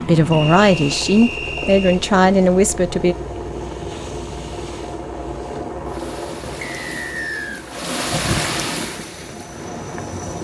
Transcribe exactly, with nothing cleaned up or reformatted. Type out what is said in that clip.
Bit of alright, is she? Adrian tried in a whisper to be...